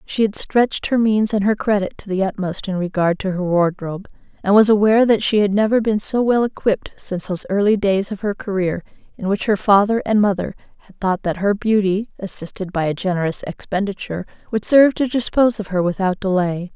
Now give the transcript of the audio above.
She had stretched her means and her credit to the utmost in regard to her wardrobe, and was aware that she had never been so well equipped since those early days of her career in which her father and mother had thought that her beauty, assisted by a generous expenditure, would serve to dispose of her without delay.